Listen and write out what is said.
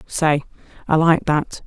say, I like that.